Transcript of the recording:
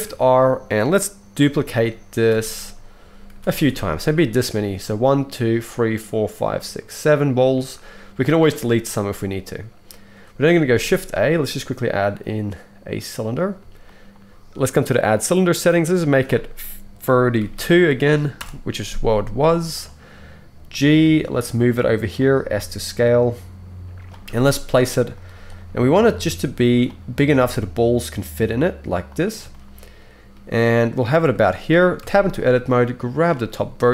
R, and let's duplicate this a few times, maybe this many. So 1, 2, 3, 4, 5, 6, 7 balls. We can always delete some if we need to. We're then going to go Shift A. Let's just quickly add in a cylinder. Let's come to the add cylinder settings. Let's make it 32 again, which is what it was. G, let's move it over here, S to scale, and let's place it. And we want it just to be big enough so the balls can fit in it like this. And we'll have it about here. Tab into edit mode, grab the top version.